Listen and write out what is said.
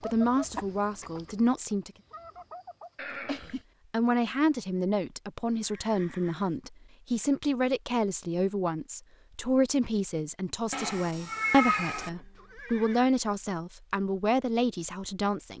but the masterful rascal did not seem to... And when I handed him the note upon his return from the hunt, he simply read it carelessly over once, tore it in pieces and tossed it away. Never hurt her. We will learn it ourselves, and will wear the ladies out a dancing.